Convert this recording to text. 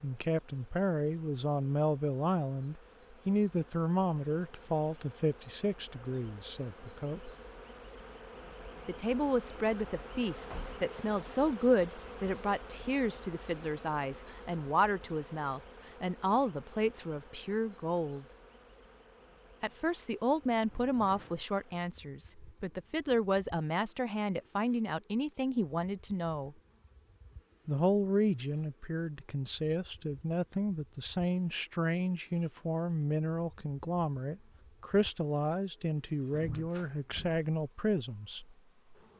When Captain Parry was on Melville Island he knew the thermometer to fall to 56 degrees, said Procope. The table was spread with a feast that smelled so good that it brought tears to the fiddler's eyes and water to his mouth, and all the plates were of pure gold. At first the old man put him off with short answers, but the fiddler was a master hand at finding out anything he wanted to know. The whole region appeared to consist of nothing but the same strange uniform mineral conglomerate crystallized into regular hexagonal prisms.